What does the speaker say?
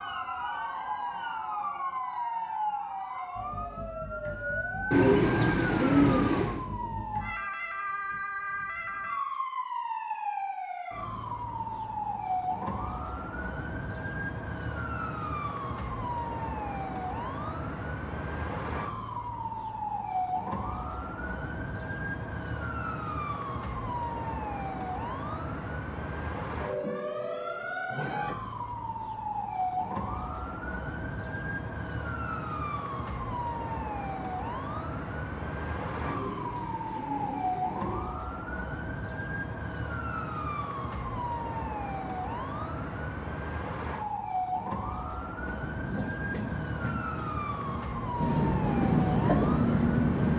(no speech)